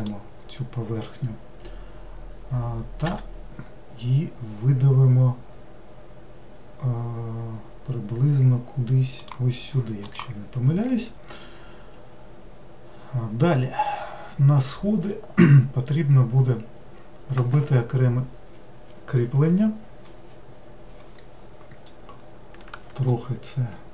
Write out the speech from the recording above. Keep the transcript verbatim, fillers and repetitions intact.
цю поверхню та і видавимо приблизно кудись ось сюди, якщо не помиляюсь. Далі на сходи потрібно буде робити окреме кріплення. Трохи це